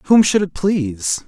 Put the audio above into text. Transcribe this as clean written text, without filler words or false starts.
Whom should it please?